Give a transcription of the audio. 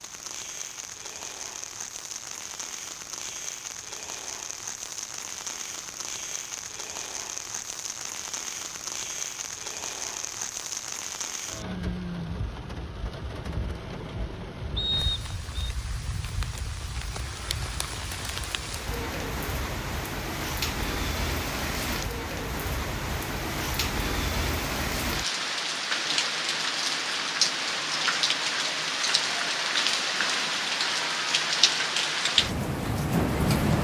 (no speech)